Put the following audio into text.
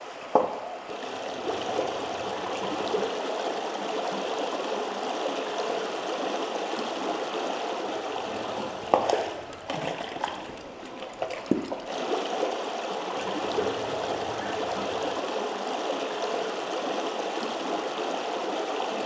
(no speech)